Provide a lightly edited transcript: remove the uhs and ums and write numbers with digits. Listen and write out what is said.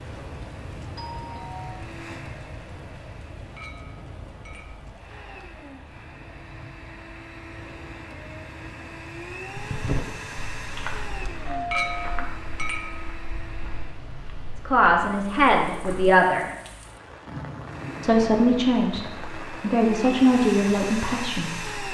Claws and his head with the other. So he suddenly changed, and gave the such an idea of latent passion